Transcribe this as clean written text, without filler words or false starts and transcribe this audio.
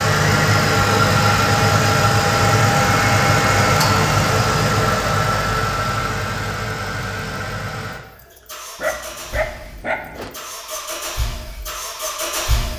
(no speech)